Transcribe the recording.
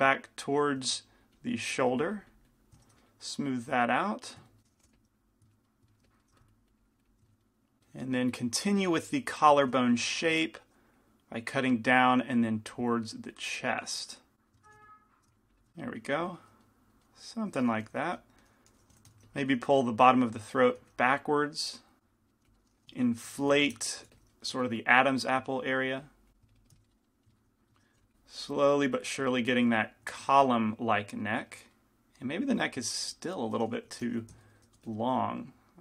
back towards the shoulder. Smooth that out. And then continue with the collarbone shape by cutting down and then towards the chest. There we go. Something like that. Maybe pull the bottom of the throat backwards. Inflate sort of the Adam's apple area. Slowly but surely getting that column-like neck. And maybe the neck is still a little bit too long.